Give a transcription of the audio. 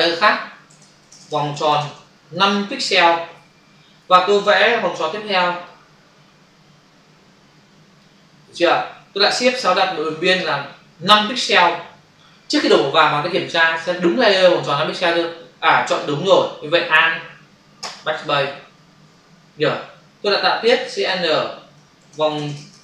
khác vòng tròn 5 pixel và tôi vẽ vòng tròn tiếp theo. Được chưa? Tôi lại xếp sau đặt đường biên là 5 pixel. Trước khi đổ vào mà tôi kiểm tra xem đúng layer vòng tròn 5 pixel chưa. Chọn đúng rồi. Như vậy an backspace. Tôi đã tạo tiết cn vòng